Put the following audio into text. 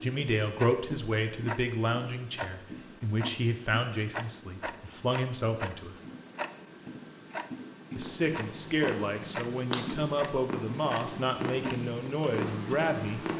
Jimmie Dale groped his way to the big lounging chair in which he had found Jason asleep and flung himself into it. "You're sick and scared like, so when you come up over the moss, not making no noise, and grab me,